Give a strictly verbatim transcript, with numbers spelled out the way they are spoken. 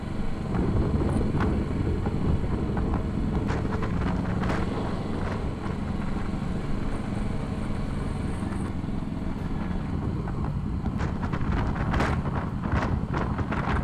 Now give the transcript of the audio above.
(no speech)